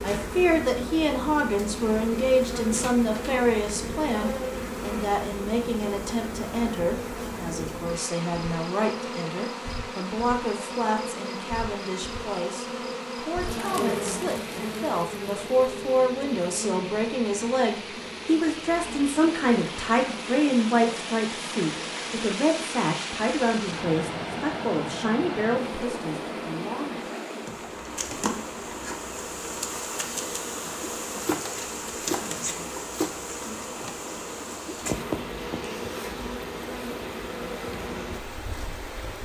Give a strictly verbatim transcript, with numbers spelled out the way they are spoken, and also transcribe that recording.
I feared that he and Hoggins were engaged in some nefarious plan, and that in making an attempt to enter, as of course they had no right to enter, a block of flats in Cavendish Place, poor Talbot slipped and fell from the fourth floor windowsill, breaking his leg. He was dressed in some kind of tight gray and white striped suit, with a red sash tied around his waist, stuck full of shiny barreled pistols and long.